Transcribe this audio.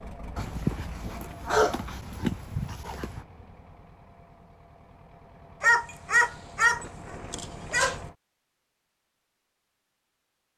(no speech)